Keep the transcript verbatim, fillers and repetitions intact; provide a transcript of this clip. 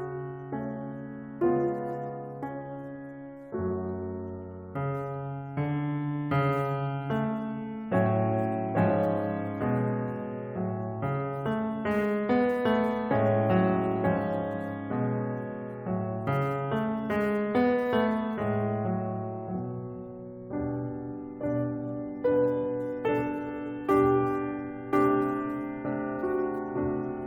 (no speech)